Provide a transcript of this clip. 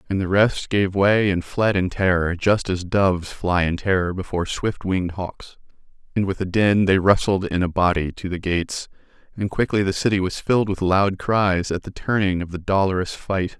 and the rest gave way and fled in terror, just as doves fly in terror before swift-winged hawks. And with a din they rustled in a body to the gates, and quickly the city was filled with loud cries at the turning of the dolorous fight.